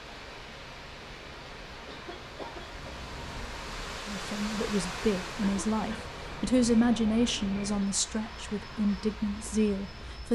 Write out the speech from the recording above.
Nothing that was big in his life, but whose imagination was on the stretch with indignant zeal